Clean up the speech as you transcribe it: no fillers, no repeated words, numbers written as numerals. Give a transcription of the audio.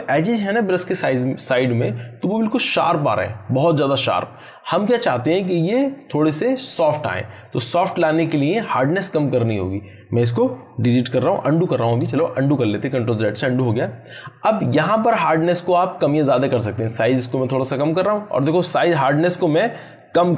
Edges है ना brush के साइड में, तो वो बिल्कुल शार्प आ रहे हैं, बहुत ज़्यादा शार्प। हम क्या चाहते हैं कि ये थोड़े से सॉफ्ट आए, तो सॉफ्ट लाने के लिए हार्डनेस कम करनी होगी। मैं इसको डिलीट कर रहा हूँ, अंडू कर रहा हूँ अभी। चलो अंडू कर लेते हैं, Ctrl Z से अंडू हो गया। अब यहाँ पर हार्डनेस को आप कम या ज़्यादा कर सकते हैं। साइज़ को मैं थोड़ा सा कम कर रहा हूँ और देखो साइज हार्डनेस को मैं कम